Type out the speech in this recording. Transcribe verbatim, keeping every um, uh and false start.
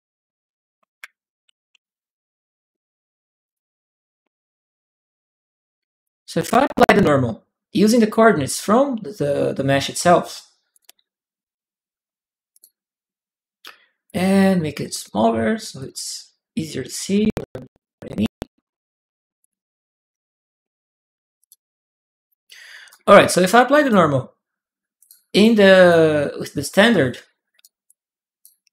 So if I apply the normal using the coordinates from the, the mesh itself, and make it smaller so it's easier to see what I mean. All right, so if I apply the normal in the with the standard